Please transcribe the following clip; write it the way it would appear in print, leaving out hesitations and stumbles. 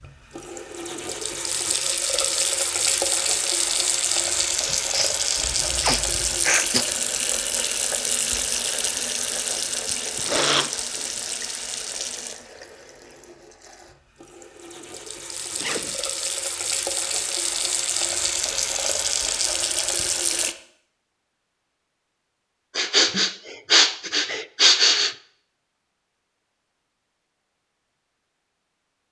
(no speech)